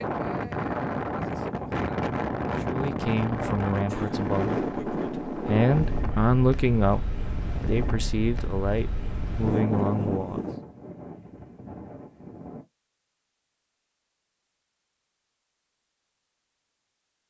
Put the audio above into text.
Julie came from the ramparts above, and, on looking up, they perceived a light moving along the walls.